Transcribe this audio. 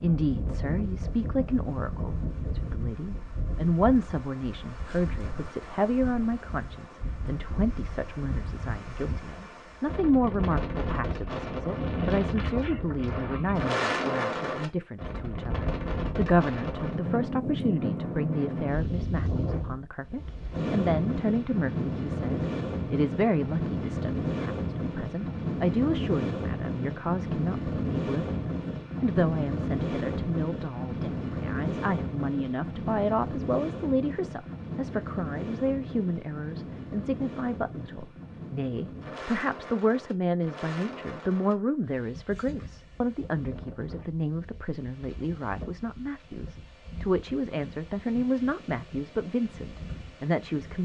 "Indeed, sir, you speak like an oracle," answered the lady, "and one subornation of perjury would sit heavier on my conscience than 20 such murders as I am guilty of. Nothing more remarkable passed at this visit, but I sincerely believe we were neither of us hereafter indifferent to each other. The governor took the first opportunity to bring the affair of Miss Matthews upon the carpet, and then, turning to Murphy, he said, 'It is very lucky this does not happen to be present. I do assure you, madam, your cause cannot be worth it, and though I am sent hither to mill Doll down my eyes, I have money enough to buy it off as well as the lady herself. As for crimes, they are human errors, and signify but little. Nay, perhaps the worse a man is by nature, the more room there is for grace.' One of the underkeepers of the name of the prisoner lately arrived was not Matthews, to which he was answered that her name was not Matthews but Vincent, and that she was